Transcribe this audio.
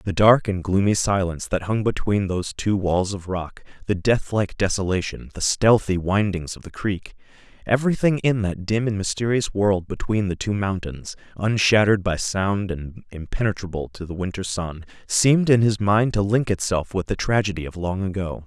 The dark and gloomy silence that hung between those two walls of rock, the death-like desolation, the stealthy windings of the creek, everything in that dim and mysterious world between the two mountains, unshattered by sound and impenetrable to the winter sun, seemed in his mind to link itself with the tragedy of long ago.